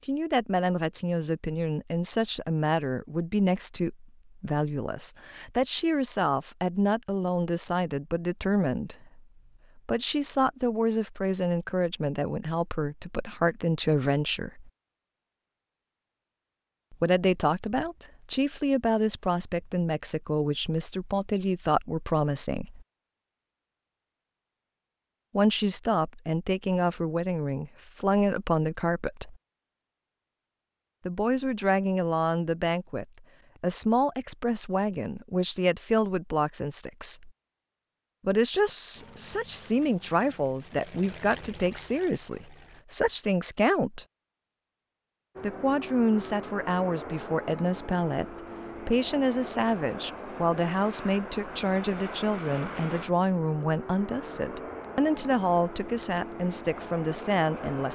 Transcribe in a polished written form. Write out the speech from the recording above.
She knew that Madame Ratignolle's opinion in such a matter would be next to valueless, that she herself had not alone decided but determined. But she sought the words of praise and encouragement that would help her to put heart into a venture. What had they talked about? Chiefly about his prospect in Mexico, which Mr. Pontellier thought were promising. Once she stopped, and taking off her wedding ring, flung it upon the carpet. The boys were dragging along the banquette a small express wagon, which they had filled with blocks and sticks. But it's just such seeming trifles that we've got to take seriously. Such things count. The quadroon sat for hours before Edna's palette, patient as a savage, while the housemaid took charge of the children and the drawing room went undusted. Went into the hall, took his hat and stick from the stand, and left